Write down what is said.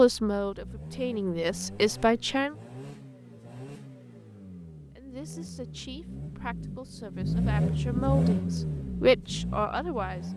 The simplest mode of obtaining this is by channeling, and this is the chief practical service of aperture moldings, which are otherwise